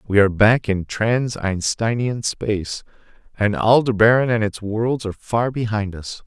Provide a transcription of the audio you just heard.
We are back in trans-Einsteinian space, and Aldebaran and its worlds are far behind us.